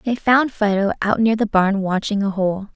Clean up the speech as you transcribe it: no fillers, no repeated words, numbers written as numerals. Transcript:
They found Fido out near the barn watching a hole.